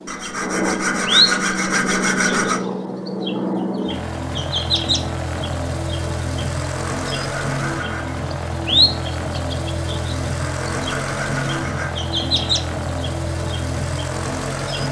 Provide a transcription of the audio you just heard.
(no speech)